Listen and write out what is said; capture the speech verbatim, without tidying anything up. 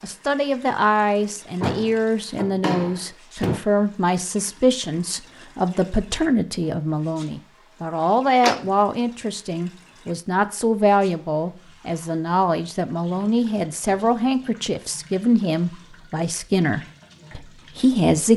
A study of the eyes and the ears and the nose confirmed my suspicions of the paternity of Maloney. But all that, while interesting, was not so valuable as the knowledge that Maloney had several handkerchiefs given him by Skinner. He has the